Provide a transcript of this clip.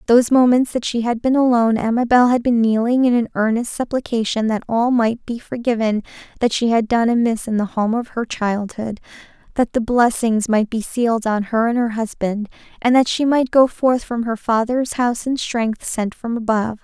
Those moments that she had been alone, Amabel had been kneeling in an earnest supplication that all might be forgiven that she had done amiss in the home of her childhood, that the blessings might be sealed on her and her husband, and that she might go forth from her father's house in strength sent from above.